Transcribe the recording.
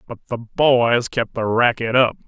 but the boys kept the racket up.